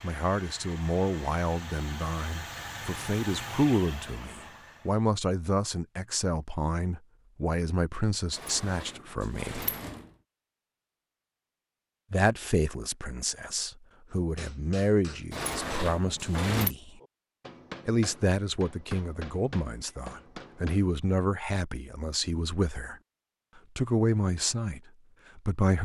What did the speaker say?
My heart is still more wild than thine, for fate is cruel unto me. Why must I thus in exile pine? Why is my princess snatched from me? That faithless princess, who would have married you, is promised to me. At least that is what the king of the gold mines thought, and he was never happy unless he was with her. Took away my sight, but by her